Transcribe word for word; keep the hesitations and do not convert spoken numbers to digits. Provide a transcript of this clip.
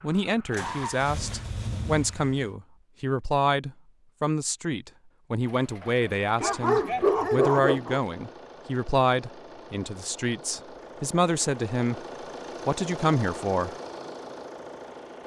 When he entered, he was asked, "Whence come you?" He replied, "From the street." When he went away, they asked him, "Whither are you going?" He replied, "Into the streets." His mother said to him, "What did you come here for?"